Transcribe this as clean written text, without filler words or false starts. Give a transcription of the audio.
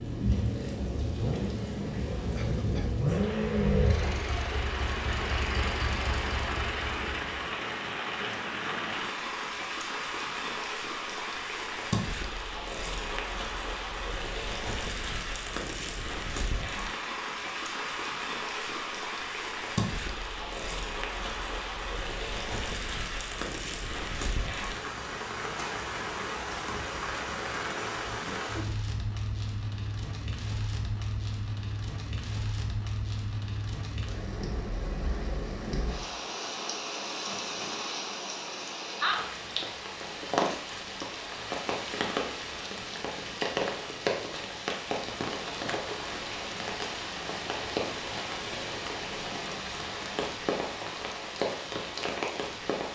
(no speech)